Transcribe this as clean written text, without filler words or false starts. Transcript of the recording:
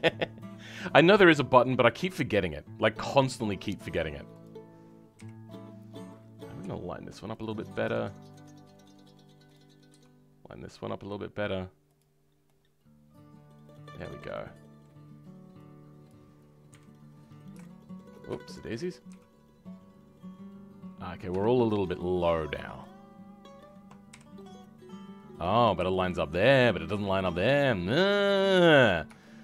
I know there is a button, but I keep forgetting it. Like, constantly keep forgetting it. I'm gonna line this one up a little bit better. Line this one up a little bit better. There we go. Oops, the daisies. Okay, we're all a little bit low now. Oh, but it lines up there, but it doesn't line up there.